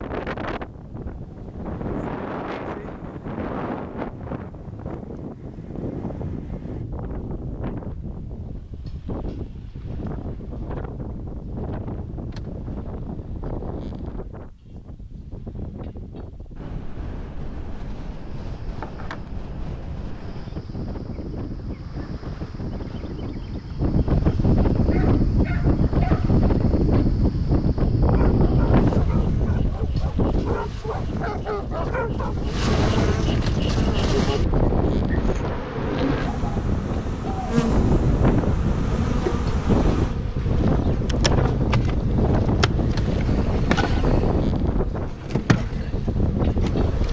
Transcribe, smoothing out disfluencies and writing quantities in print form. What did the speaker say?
(no speech)